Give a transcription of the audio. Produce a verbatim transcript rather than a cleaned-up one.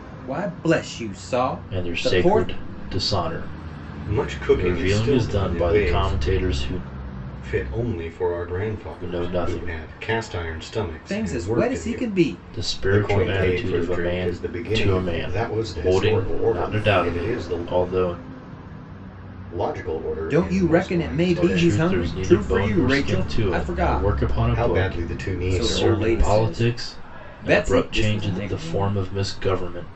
Why, bless you, Saw. And they're the sacred fourth... dishonor. Much cooking the revealing is, is done by the commentators who fit only for our grandfathers know nothing. Who have cast iron stomachs. Things as wet as he can be. The spiritual the attitude of a man is the to a man. That was the holding, order, not undoubtedly, it is the although logical order. Don't you reckon it may be he's hungry? True for you, Rachel. I forgot. Work upon a How book. badly the two needs so serve politics. An abrupt change in the form of misgovernment.